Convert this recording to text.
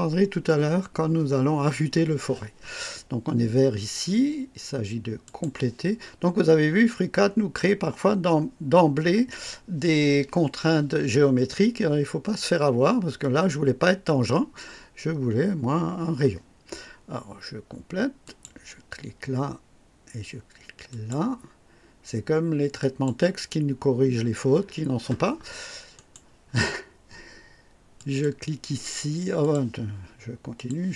tout à l'heure quand nous allons affûter le forêt. Donc on est vers ici, il s'agit de compléter. Donc vous avez vu, FreeCAD nous crée parfois d'emblée des contraintes géométriques. Alors, il ne faut pas se faire avoir parce que là je ne voulais pas être tangent, je voulais moi un rayon. Alors je complète, je clique là et je clique là. C'est comme les traitements texte qui nous corrigent les fautes qui n'en sont pas. Je clique ici, je continue,